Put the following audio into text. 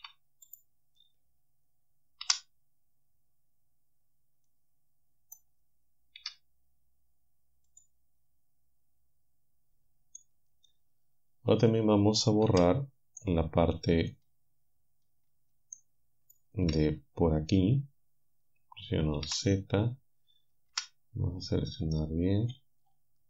Ahora también vamos a borrar la parte de por aquí. Presiono Z. Vamos a seleccionar bien.